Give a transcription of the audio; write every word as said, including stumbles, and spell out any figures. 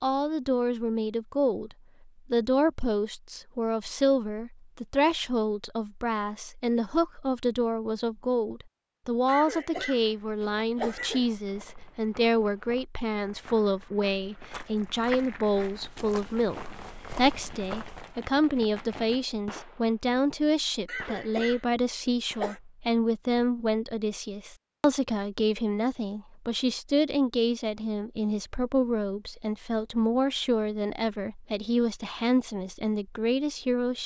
All the doors were made of gold, the doorposts were of silver, the thresholds of brass, and the hook of the door was of gold. The walls of the cave were lined with cheeses, and there were great pans full of whey, and giant bowls full of milk. Next day a company of the Phaeacians went down to a ship that lay by the seashore, and with them went Odysseus. Nausicaa gave him nothing, but she stood and gazed at him in his purple robes, and felt more sure than ever that he was the handsomest and the greatest hero